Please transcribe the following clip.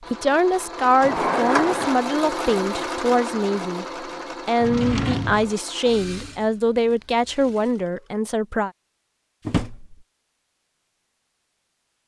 He turned a scarred, formless muddle of paint towards Maisie, and the eyes exchanged as though they would catch her wonder and surprise.